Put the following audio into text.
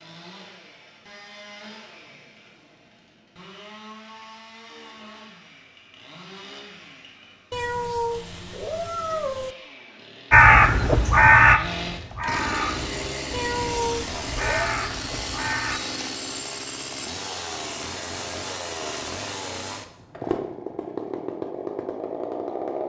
(no speech)